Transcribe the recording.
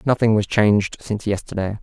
Nothing was changed since yesterday.